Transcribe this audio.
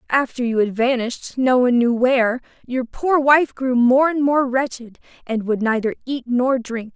After you had vanished, no one knew where, your poor wife grew more and more wretched, and would neither eat nor drink.